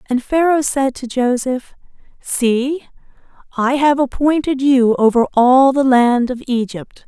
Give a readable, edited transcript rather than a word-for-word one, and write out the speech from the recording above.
And Pharaoh said to Joseph, "See, I have appointed you over all the land of Egypt."